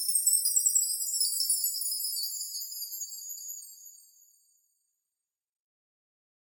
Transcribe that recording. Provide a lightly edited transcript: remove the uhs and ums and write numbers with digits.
(no speech)